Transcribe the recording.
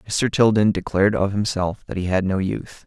Mr. Tilden declared of himself that he had no youth.